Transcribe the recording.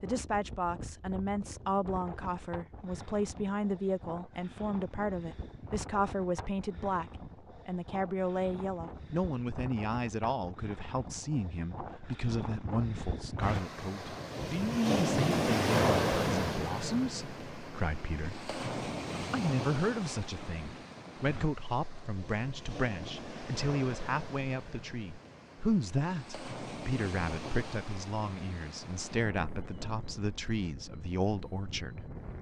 The dispatch box, an immense oblong coffer, was placed behind the vehicle and formed a part of it. This coffer was painted black, and the cabriolet yellow. No one with any eyes at all could have helped seeing him because of that wonderful scarlet coat. "Do you mean to say that they were red blossoms?" cried Peter. "I never heard of such a thing." Redcoat hopped from branch to branch until he was halfway up the tree. "Who's that?" Peter Rabbit pricked up his long ears and stared up at the tops of the trees of the old orchard.